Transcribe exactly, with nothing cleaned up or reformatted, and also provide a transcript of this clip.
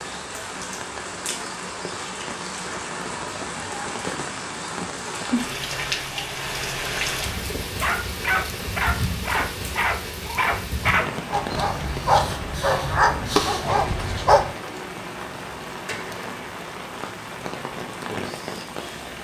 (no speech)